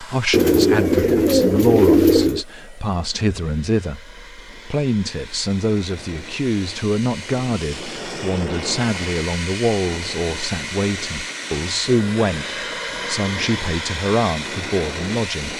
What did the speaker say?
ushers, advocates and law officers passed hither and thither. Plaintiffs and those of the accused who were not guarded wandered sadly along the walls or sat waiting. Soon went. Some she paid to her aunt, who bore them lodging.